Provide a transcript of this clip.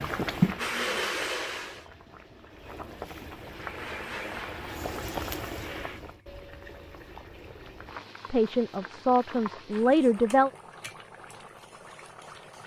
Patient of Saltram's later development.